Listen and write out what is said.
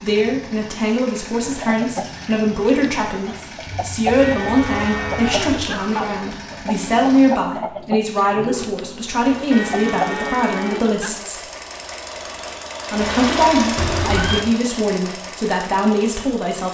There, in a tangle of his horse's harness and of embroidered trappings, the Sieur de la Montaigne lay stretched upon the ground, with his saddle near by, and his riderless horse was trotting aimlessly about at the farther end of the lists. On account of thy youth, I give thee this warning, so that thou mayst hold thyself